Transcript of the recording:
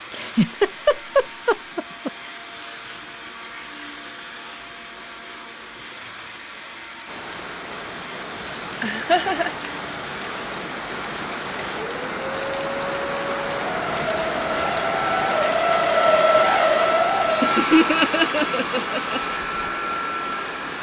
(no speech)